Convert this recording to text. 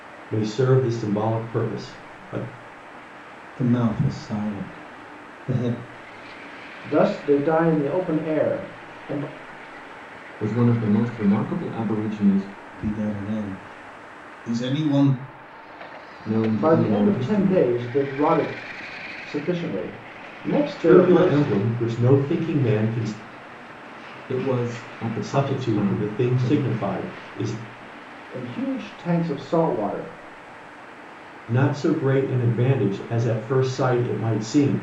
may serve the symbolic purpose. The mouth was silent. The head. Thus they die in the open air. And was one of the most remarkable aborigines. Began an end. Is anyone known? By the end of 10 days, they've rotted sufficiently. Next, turbulent emblem which no thinking man can. It was at the substitute of the thing signified is in huge tanks of salt water. Not so great an advantage as at first sight it might seem.